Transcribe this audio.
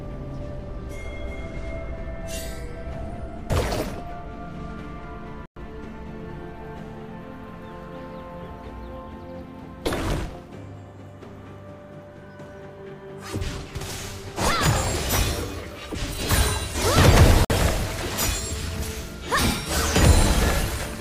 (no speech)